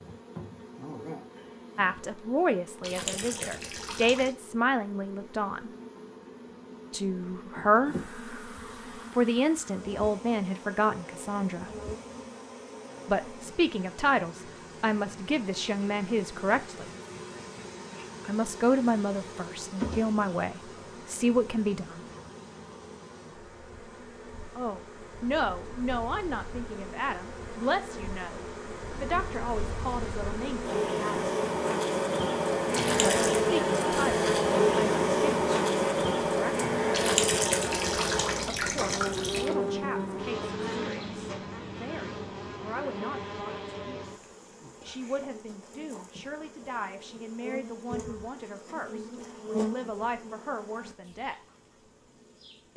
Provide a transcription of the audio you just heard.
laughed uproariously at their visitor. David smilingly looked on. To her? For the instant, the old man had forgotten Cassandra. But speaking of titles, I must give this young man his correctly. I must go to my mother first and feel my way, see what can be done. Oh, no, I'm not thinking of Adam. Bless you, no. The doctor always called his little name from the house. But speaking of titles, of course, the little chap's case was serious. Very, or I would not have brought it to you. She would have been doomed surely to die if she had married the one who wanted her first, or to live a life for her worse than death.